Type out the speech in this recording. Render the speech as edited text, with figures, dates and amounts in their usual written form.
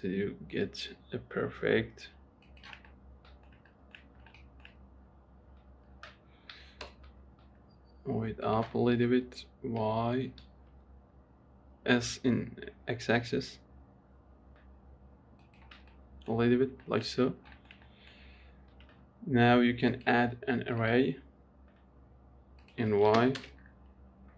so you get a perfect wait up a little bit, y s in x-axis a little bit like so. Now you can add an array in y